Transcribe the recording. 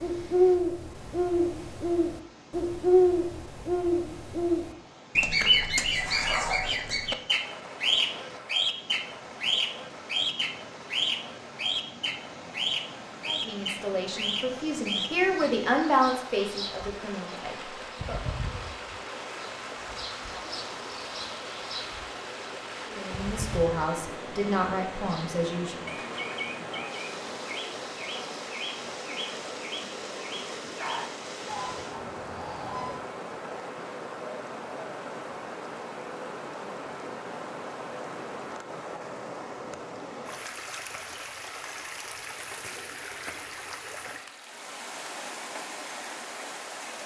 Installation for fusing. Here were the unbalanced faces of the criminal egg. In the schoolhouse, did not write poems as usual.